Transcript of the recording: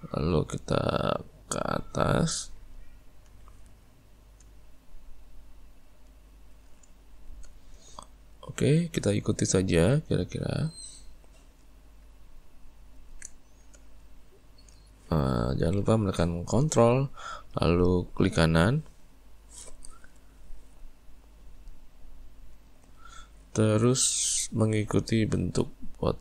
Lalu kita ke atas. Oke, kita ikuti saja kira-kira. Jangan lupa menekan Ctrl, lalu klik kanan. Terus mengikuti bentuk